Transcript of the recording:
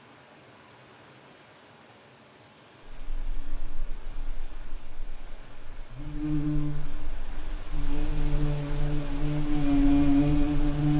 (no speech)